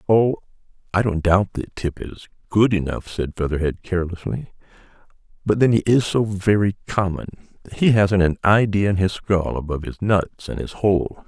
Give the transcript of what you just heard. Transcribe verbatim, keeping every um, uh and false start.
"Oh, I don't doubt that Tip is good enough," said Featherhead carelessly. "But then he is so very common. He hasn't an idea in his skull above his nuts and his hole.